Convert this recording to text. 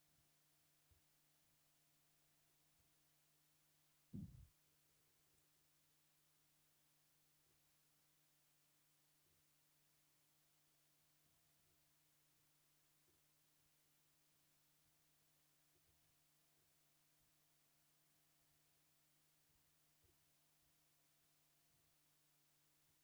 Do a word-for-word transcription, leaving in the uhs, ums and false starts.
(no speech)